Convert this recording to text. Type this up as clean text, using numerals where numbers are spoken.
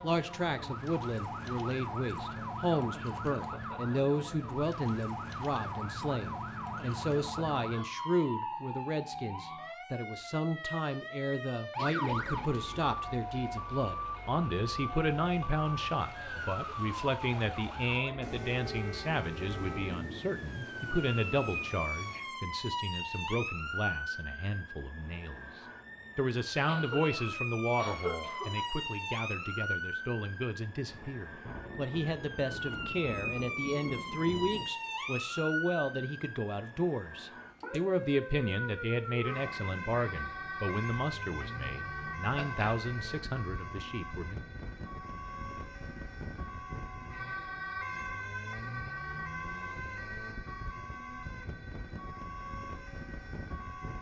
Large tracts of woodland were laid waste, homes were burnt, and those who dwelt in them robbed and slain. And so sly and shrewd were the red skins that it was some time ere the white men could put a stop to their deeds of blood. On this he put a 9-pound shot, but reflecting that the aim at the dancing savages would be uncertain, he put in a double charge, consisting of some broken glass and a handful of nails. There was a sound of voices from the water hole, and they quickly gathered together their stolen goods and disappeared. But he had the best of care, and at the end of 3 weeks was so well that he could go out of doors. They were of the opinion that they had made an excellent bargain, but when the muster was made, 9,600 of the sheep were missing.